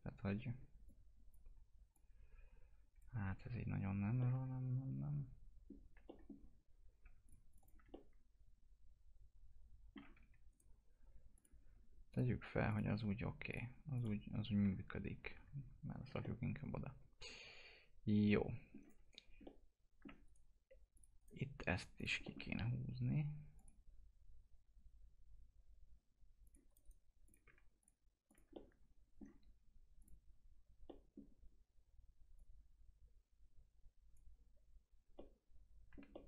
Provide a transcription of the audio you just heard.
Tehát, hogy hát ez így nagyon nem. Tegyük fel, hogy az úgy oké, az úgy működik, mert azt rakjuk inkább oda. Jó. Itt ezt is ki kéne húzni.